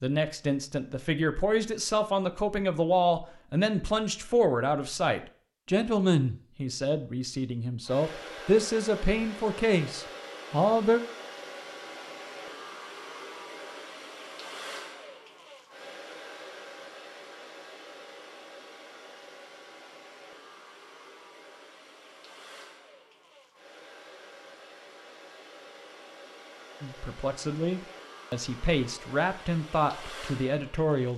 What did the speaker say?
The next instant, the figure poised itself on the coping of the wall and then plunged forward out of sight. "Gentlemen," he said, reseating himself, "this is a painful case. However..." Perplexedly, as he paced, wrapped in thought, to the editorial